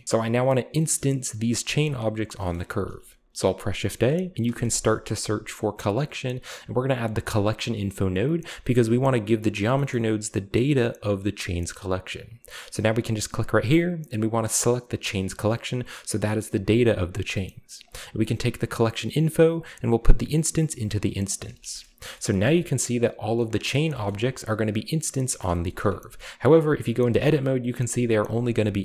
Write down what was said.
So I now want to instance these chain objects on the curve. So I'll press Shift A and you can start to search for collection, and we're going to add the collection info node because we want to give the geometry nodes the data of the chains collection. So now we can just click right here and we want to select the chains collection. So that is the data of the chains. And we can take the collection info and we'll put the instance into the instance. So now you can see that all of the chain objects are going to be instanced on the curve. However, if you go into edit mode, you can see they are only going to be